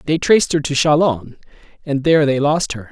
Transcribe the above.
They traced her to Chalon, and there they lost her.